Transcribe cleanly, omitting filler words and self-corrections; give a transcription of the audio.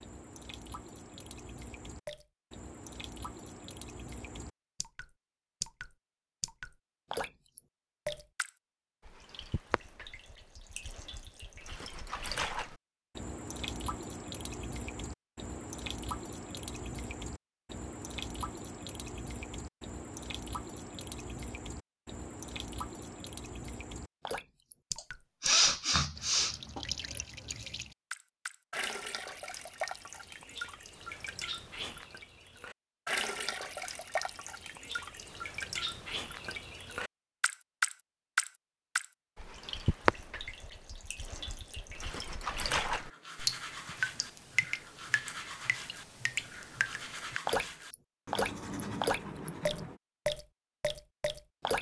(no speech)